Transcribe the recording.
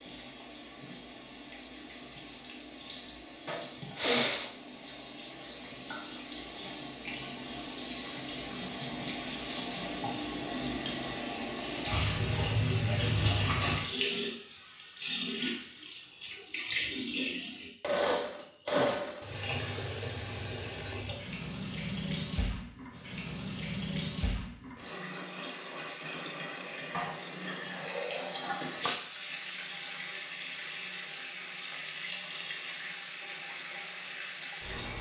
(no speech)